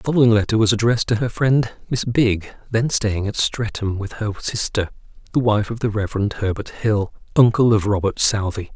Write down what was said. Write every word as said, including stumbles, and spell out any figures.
following letter was addressed to her friend Miss Bigg, then staying at Streatham with her sister, the wife of the Reverend Herbert Hill, uncle of Robert Southey.